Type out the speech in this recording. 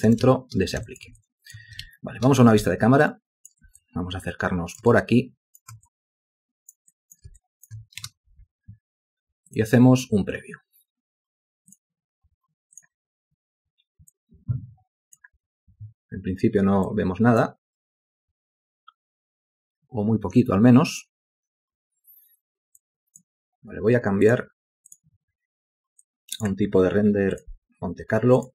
centro de ese aplique. Vale, vamos a una vista de cámara. Vamos a acercarnos por aquí. Y hacemos un preview. En principio no vemos nada. O muy poquito al menos. Vale, voy a cambiar a un tipo de render Monte Carlo.